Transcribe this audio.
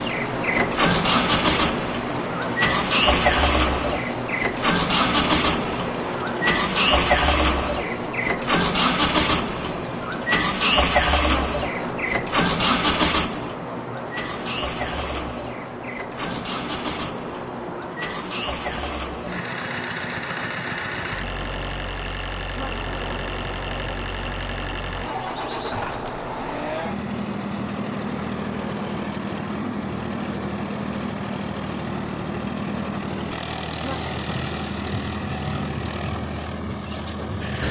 (no speech)